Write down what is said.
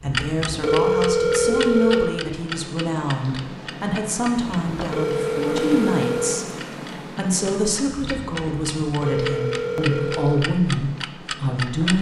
And there Sir Marhaus did so nobly that he was renowned, and had sometime down 14 knights. And so the circlet of gold was rewarded him, and all women are doing